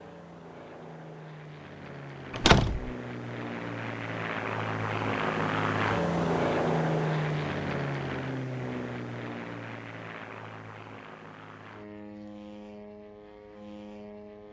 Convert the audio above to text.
(no speech)